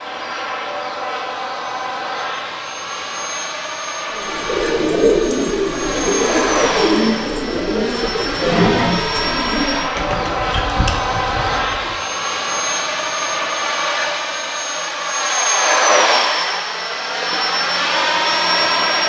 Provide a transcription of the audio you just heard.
(no speech)